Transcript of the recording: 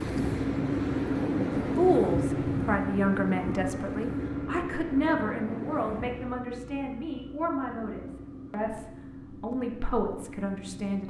Fools, cried the younger man desperately. I could never in the world make them understand me or my motives. Yes, only poets could understand